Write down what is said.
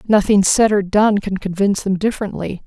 Nothing said or done can convince them differently.